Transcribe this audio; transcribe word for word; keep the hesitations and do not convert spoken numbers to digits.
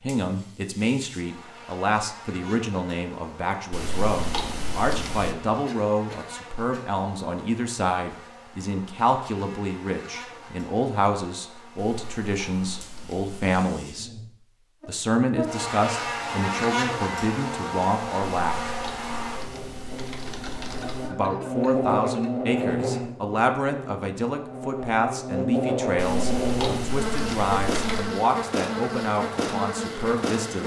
Hingham, its main street, alas for the original name of Bachelor's Row, arched by a double row of superb elms on either side, is incalculably rich in old houses, old traditions, old families. The sermon is discussed and the children forbidden to romp or laugh. About four thousand acres, a labyrinth of idyllic footpaths and leafy trails, of twisted drives and walks that open out upon superb vistas